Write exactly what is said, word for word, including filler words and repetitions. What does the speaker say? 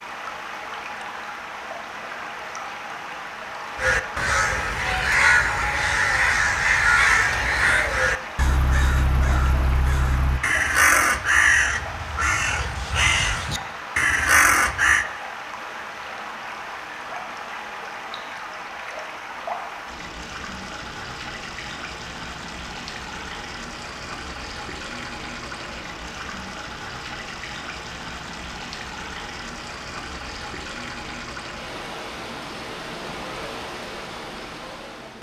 (no speech)